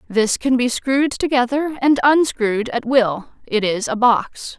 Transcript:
This can be screwed together and unscrewed at will. It is a box.